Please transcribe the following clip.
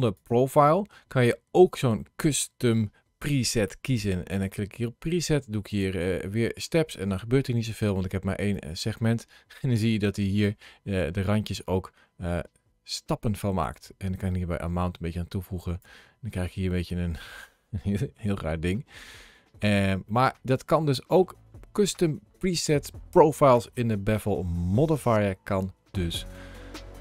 Onder Profile kan je ook zo'n custom preset kiezen. En dan klik ik hier op preset, doe ik hier weer steps en dan gebeurt er niet zoveel, want ik heb maar 1 segment. En dan zie je dat hij hier de randjes ook stappen van maakt. En dan kan ik hier bij amount een beetje aan toevoegen. En dan krijg je hier een beetje een heel raar ding. Maar dat kan dus ook custom preset profiles in de bevel modifier kan dus